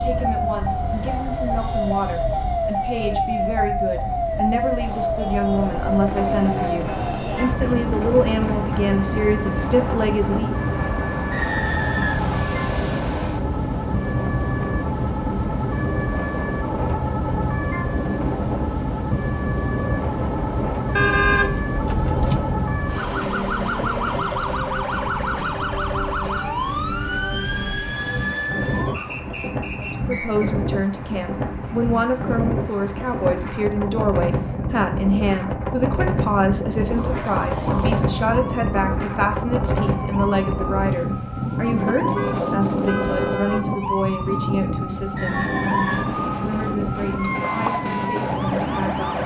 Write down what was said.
Take him at once, and give him some milk and water. And, page, be very good, and never leave this good young woman unless I send for you." Instantly the little animal began a series of stiff-legged leaps. Proposed return to camp, when one of Colonel McClure's cowboys appeared in the doorway, hat in hand. With a quick pause, as if in surprise, the beast shot its head back to fasten its teeth in the leg of the rider. "Are you hurt?" asked Bigfoot, running to the boy and reaching out to assist him. "Yes," murmured Miss Brayton, her eyes still faithfully intact on